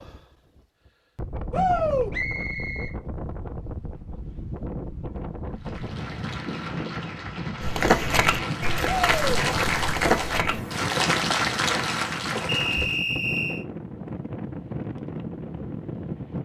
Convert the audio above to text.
Woo!